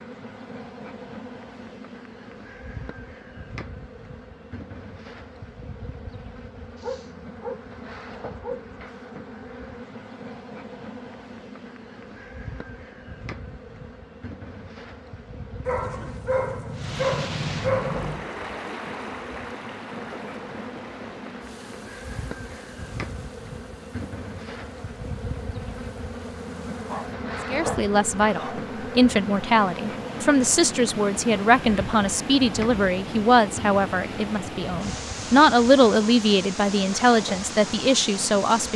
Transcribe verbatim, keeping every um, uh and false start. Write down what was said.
Scarcely less vital, infant mortality. From the sister's words, he had reckoned upon a speedy delivery. He was, however, it must be owned, not a little alleviated by the intelligence that the issue so auspicious